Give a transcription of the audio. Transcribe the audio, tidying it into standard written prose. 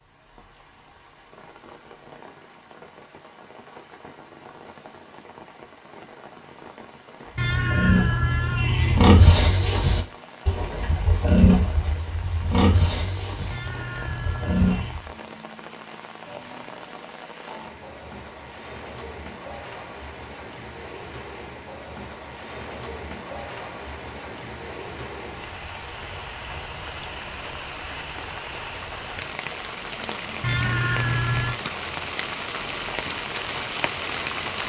(no speech)